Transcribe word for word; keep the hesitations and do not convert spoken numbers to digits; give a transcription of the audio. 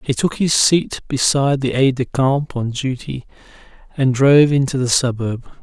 He took his seat beside the aide-de-camp on duty and drove into the suburb.